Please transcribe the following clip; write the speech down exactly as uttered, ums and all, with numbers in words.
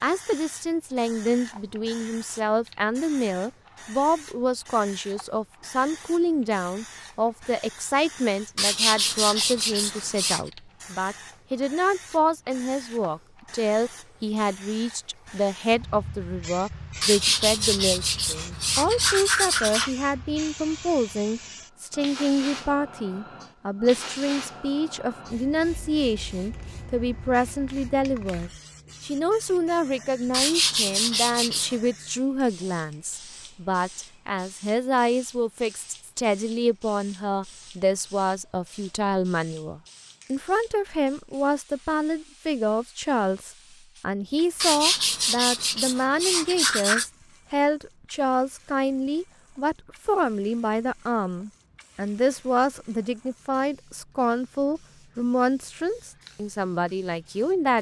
As the distance lengthened between himself and the mill, Bob was conscious of some cooling down of the excitement that had prompted him to set out. But he did not pause in his walk till he had reached the head of the river which fed the mill stream. All through supper he had been composing stinking repartee, a blistering speech of denunciation to be presently delivered. She no sooner recognized him than she withdrew her glance, but as his eyes were fixed steadily upon her, this was a futile maneuver. In front of him was the pallid figure of Charles, and he saw that the man in gaiters held Charles kindly but firmly by the arm, and this was the dignified, scornful remonstrance. Somebody like you in that